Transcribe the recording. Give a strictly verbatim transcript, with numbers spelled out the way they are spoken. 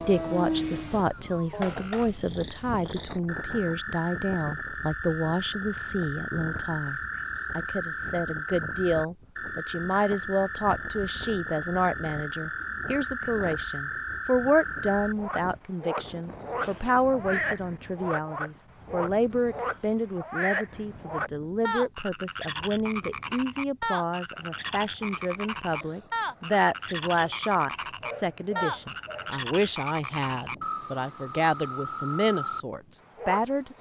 Dick watched the spot till he heard the voice of the tide between the piers die down like the wash of the sea at low tide. "I could have said a good deal, but you might as well talk to a sheep as an art manager. Here's the peroration: For work done without conviction, for power wasted on trivialities, for labor expended with levity for the deliberate purpose of winning the easy applause of a fashion-driven public, that's his last shot. Second edition." I wish I had, but I forgathered with some men of sorts. Battered